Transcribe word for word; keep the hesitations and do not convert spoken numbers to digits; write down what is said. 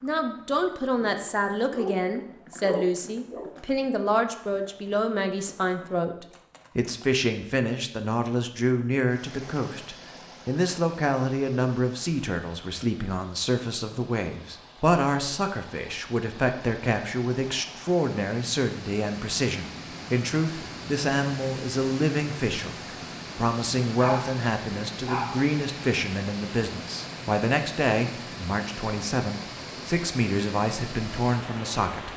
"Now don't put on that sad look again," said Lucy, pinning the large brooch below Maggie's fine throat. Its fishing finished, the Nautilus drew nearer to the coast. In this locality a number of sea turtles were sleeping on the surface of the waves, but our sucker fish would effect their capture with extraordinary certainty and precision. In truth, this animal is a living fishhook, promising wealth and happiness to the greenest fishermen in the business. By the next day, March twenty-seventh, six meters of ice had been torn from the socket,